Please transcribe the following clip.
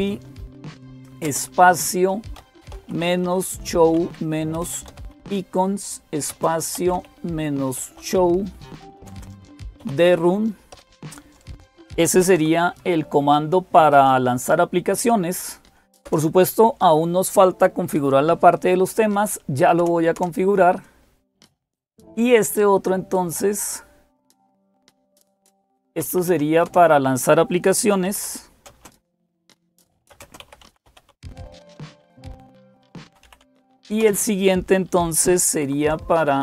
espacio menos show menos icons espacio menos show de run. Ese sería el comando para lanzar aplicaciones. Por supuesto, aún nos falta configurar la parte de los temas, ya lo voy a configurar. Y este otro entonces, esto sería para lanzar aplicaciones. Y el siguiente entonces sería para